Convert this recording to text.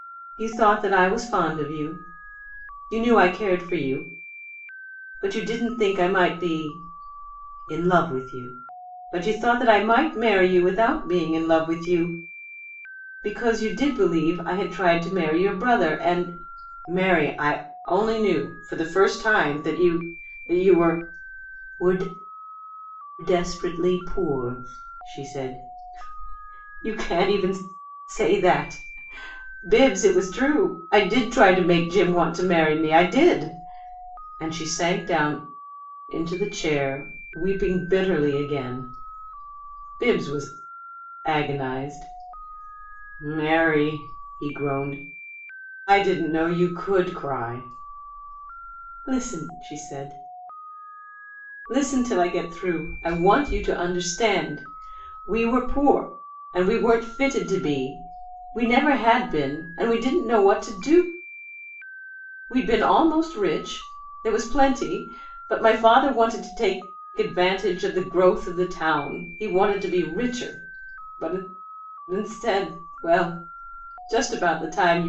You thought that I was fond of you. You knew I cared for you. But you didn't think I might be in love with you. But you thought that I might marry you without being in love with you, because you did believe I had tried to marry your brother. And, Mary, I only knew for the first time that you were desperately poor, she said. You can't even say that. Bibbs, it was true. I did try to make Jim want to marry me. I did. And she sank down into the chair, weeping bitterly again. Bibbs was agonized. Mary, he groaned, I didn't know you could cry. Listen, she said. Listen till I get through. I want you to understand. We were poor, and we weren't fitted to be. We never had been, and we didn't know what to do. We'd been almost rich. There was plenty, but my father wanted to take advantage of the growth of the town. He wanted to be richer. But instead, well, just about the time